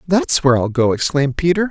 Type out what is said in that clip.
"That's where I'll go," exclaimed Peter.